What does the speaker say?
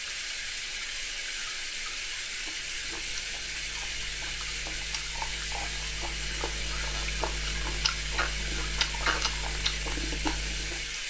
(no speech)